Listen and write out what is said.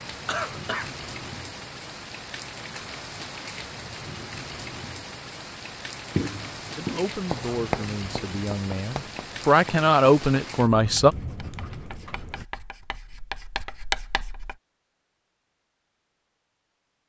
Open the door for me, said the young man, for I cannot open it for myself.